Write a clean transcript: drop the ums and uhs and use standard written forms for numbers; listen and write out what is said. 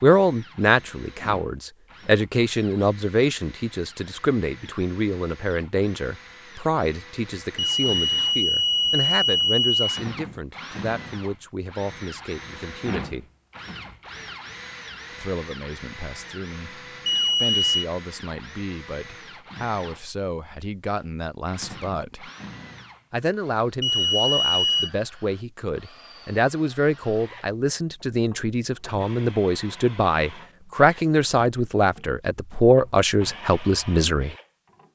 We're all naturally cowards. Education and observation teach us to discriminate between real and apparent danger. Pride teaches the concealment of fear, and habit renders us indifferent to that from which we have often escaped with impunity. A thrill of amazement passed through me. Fantasy all this might be, but how, if so, had he gotten that last thought? I then allowed him to wallow out the best way he could, and as it was very cold, I listened to the entreaties of Tom and the boys who stood by, cracking their sides with laughter at the poor usher's helpless misery.